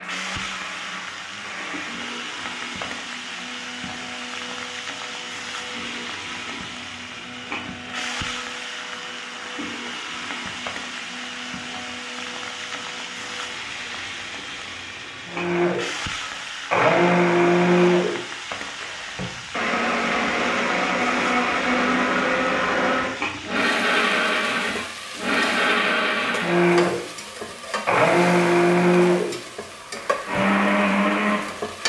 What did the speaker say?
(no speech)